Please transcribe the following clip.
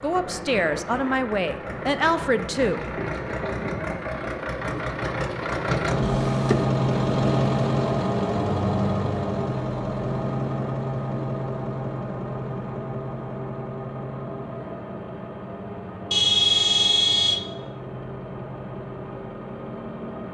Go upstairs, out of my way. And Alfred, too.